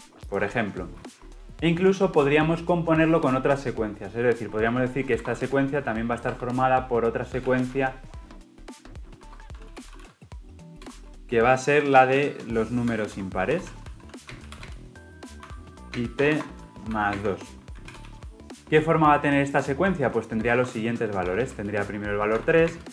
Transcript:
por ejemplo. E incluso podríamos componerlo con otras secuencias, es decir, podríamos decir que esta secuencia también va a estar formada por otra secuencia que va a ser la de los números impares. Y t más 2. ¿Qué forma va a tener esta secuencia? Pues tendría los siguientes valores. Tendría primero el valor 3,